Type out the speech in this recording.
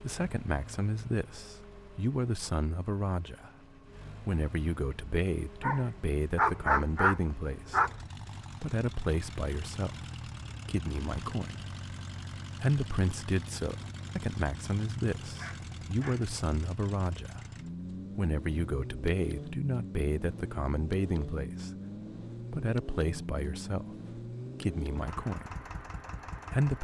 The second maxim is this: you are the son of a Raja. Whenever you go to bathe, do not bathe at the common bathing place, but at a place by yourself. Give me my coin. And the prince did so. Second maxim is this: you are the son of a Raja. Whenever you go to bathe, do not bathe at the common bathing place, but at a place by yourself. Give me my coin. And the